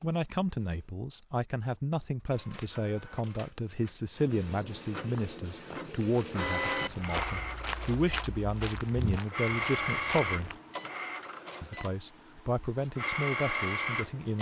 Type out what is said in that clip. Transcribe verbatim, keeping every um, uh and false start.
When I come to Naples, I can have nothing pleasant to say of the conduct of His Sicilian Majesty's ministers towards the inhabitants of Malta, who wish to be under the dominion of their legitimate sovereign of the place, by preventing small vessels from getting in